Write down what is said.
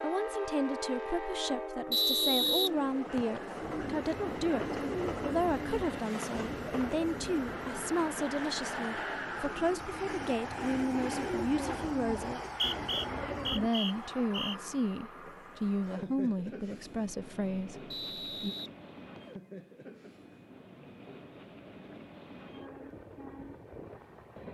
I once intended to equip a ship that was to sail all round the earth, but I did not do it, although I could have done so, and then too I smell so deliciously, for close before the gate bloom the most beautiful roses. Then too I see, to use a homely but expressive phrase,